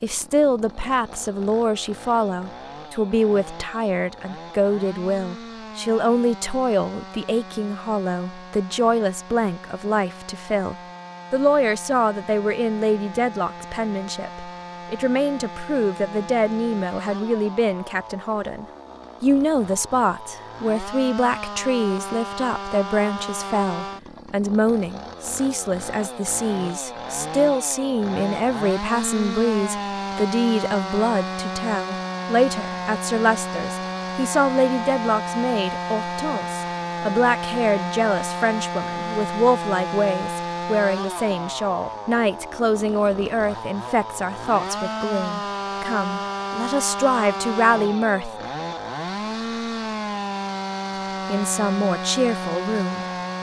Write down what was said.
If still the paths of lore she follow, 'twill be with tired and goaded will. She'll only toil, the aching hollow, the joyless blank of life to fill. The lawyer saw that they were in Lady Dedlock's penmanship. It remained to prove that the dead Nemo had really been Captain Hawdon. You know the spot where 3 black trees lift up their branches fell, and moaning, ceaseless as the seas, still seem in every passing breeze the deed of blood to tell. Later, at Sir Leicester's, he saw Lady Dedlock's maid, Hortense, a black-haired, jealous Frenchwoman with wolf-like ways, wearing the same shawl. Night closing o'er the earth infects our thoughts with gloom. Come, let us strive to rally mirth in some more cheerful room.